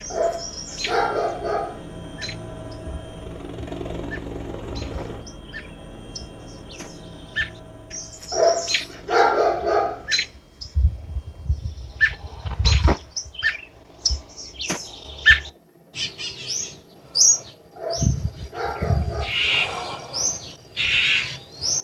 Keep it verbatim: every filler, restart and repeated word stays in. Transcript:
(no speech)